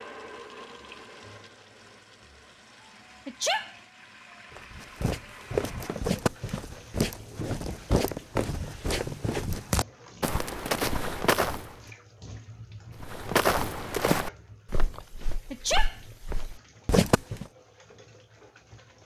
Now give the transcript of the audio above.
Achoo! Achoo!